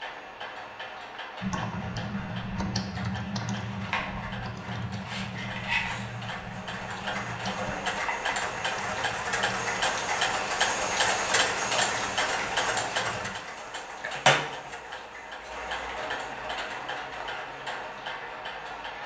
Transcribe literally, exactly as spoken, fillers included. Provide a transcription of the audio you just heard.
(no speech)